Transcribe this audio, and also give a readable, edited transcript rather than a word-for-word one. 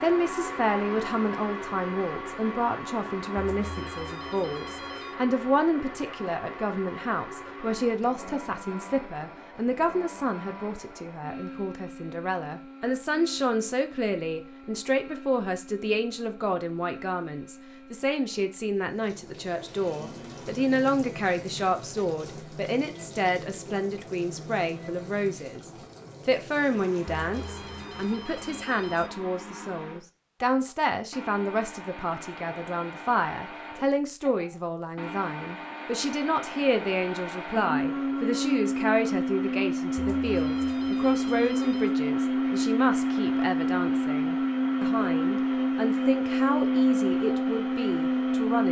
Then Mrs. Fairlie would hum an old-time waltz and branch off into reminiscences of balls, and of one in particular at Government House, where she had lost her satin slipper, and the governor's son had brought it to her and called her Cinderella. And the sun shone so clearly, and straight before her stood the angel of God in white garments, the same she had seen that night at the church door, but he no longer carried the sharp sword, but in its stead a splendid green spray full of roses. "Fit for him when you dance?" And he put his hand out towards the souls. Downstairs she found the rest of the party gathered round the fire, telling stories of auld lang syne. But she did not hear the angel's reply, for the shoes carried her through the gate into the fields, across roads and bridges, and she must keep ever dancing behind, and think how easy it would be to run